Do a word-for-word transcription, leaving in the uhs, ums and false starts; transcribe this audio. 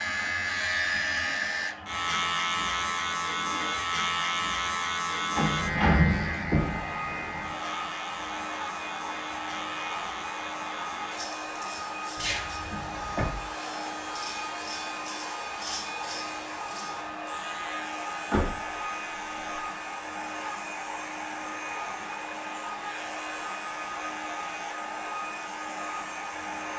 (no speech)